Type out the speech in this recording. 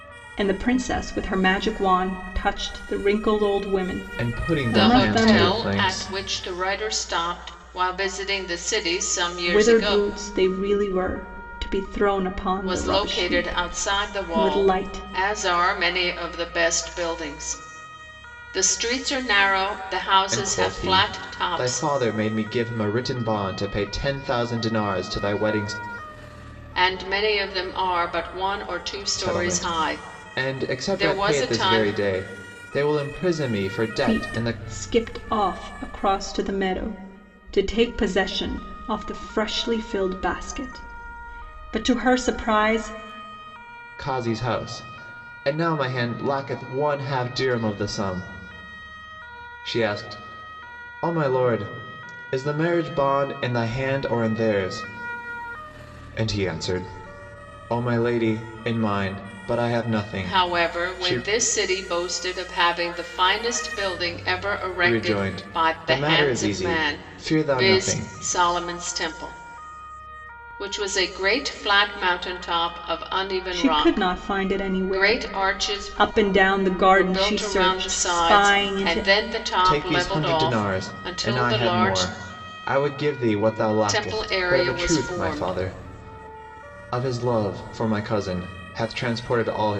And the princess, with her magic wand, touched the wrinkled old women. And putting the hotel at which the writer stopped while visiting the city some years ago. Withered roots they really were, to be thrown upon was the located outside the wall, with light, as are many of the best buildings. The streets are narrow, the houses have flat tops. Thy father made me give him a written bond to pay 10,000 dinars to thy weddings. And many of them are but 1 or 2 stories high. And except I pay it this very day, they will imprison me for debt. And skipped off across to the meadow to take possession of the freshly filled basket. But to her surprise, Qazi's house, and now my hand lacketh 1/2 dirham of the sum. She asked, O my lord, is the marriage bond in thy hand or in theirs? And he answered, O my lady, in mine, but I have nothing. However, when this city boasted of having the finest building ever erected by the hands of man, fear thou nothing, Solomon's temple, which was a great flat mountaintop of uneven rock. She could not find it anywhere. Great arches up and down the garden she searched, spying into and then the top take these 100 dinars, until and I the large more. I would give thee what thou lackest, temple area but of a truth, my father, of his love for my cousin, hath transported all